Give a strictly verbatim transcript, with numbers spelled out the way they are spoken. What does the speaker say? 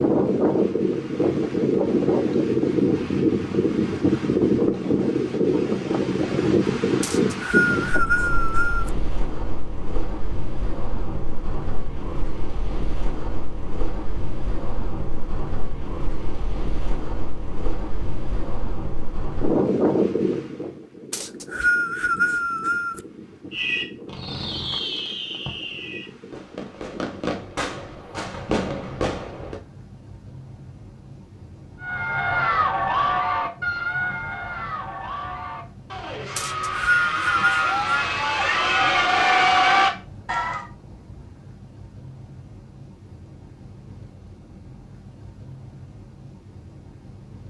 (no speech)